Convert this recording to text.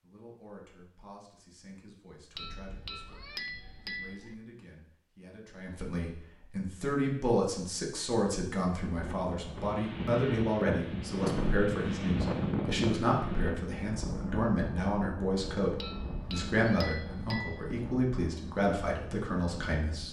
The little orator paused as he sank his voice to a tragic whisper. Then raising it again, he added triumphantly, "And 30 bullets and 6 swords had gone through my father's body. Mother knew already, so was prepared for his news, but she was not prepared for the handsome adornment now on her boy's coat. His grandmother and uncle were equally pleased and gratified at the colonel's kindness.